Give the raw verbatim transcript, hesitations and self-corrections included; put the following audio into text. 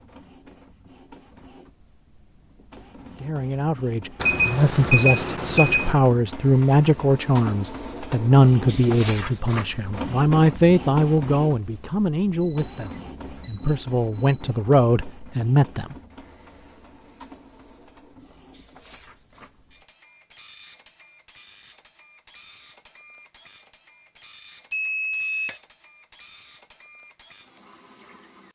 Daring and outrage, unless he possessed such powers through magic or charms that none could be able to punish him. By my faith, I will go and become an angel with them. And Percival went to the road and met them.